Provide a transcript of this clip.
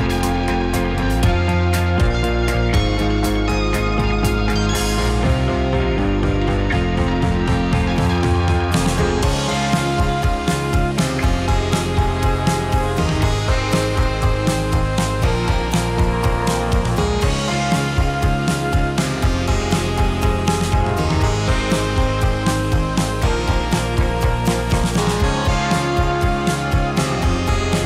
(no speech)